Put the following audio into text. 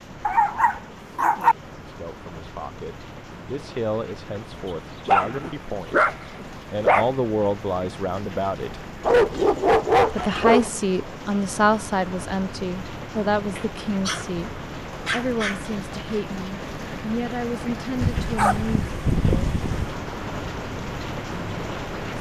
Out from his pocket. This hill is henceforth Geography Point, and all the world lies round about it. But the high seat on the south side was empty, for that was the king's seat. Everyone seems to hate me, and yet I was intended to amuse.